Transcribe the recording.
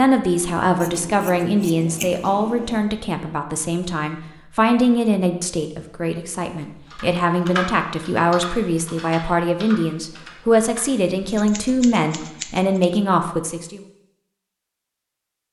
None of these, however, discovering Indians, they all returned to camp about the same time, finding it in a state of great excitement, it having been attacked a few hours previously by a party of Indians, who had succeeded in killing 2 men and in making off with 60.